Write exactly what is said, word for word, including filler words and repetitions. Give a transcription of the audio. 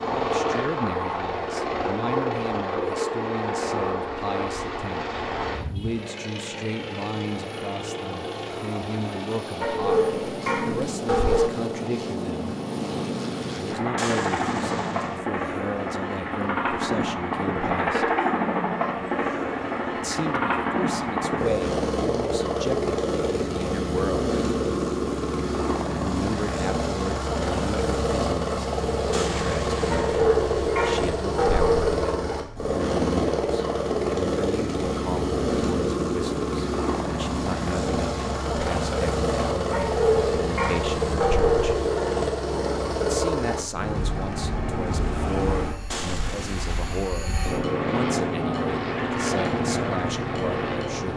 Extraordinary lids. A minor hammer, historians say of Pius the tenth. Lids drew straight lines across them, giving him the look of a hawk. The rest of the face contradicted them. It was not more than a few seconds before the heralds of that grim procession came past. It seemed to be forcing its way, subjectively, into the inner world. I remembered afterwards the wonderful business of tracks. She had looked backward at them for years, and unusually calm with words and whistles, and she thought nothing of the aspect of the location of the church. I'd seen that silence once or twice before in the presence of a horror. Once at any rate, the sight of the splash of blood and sugar.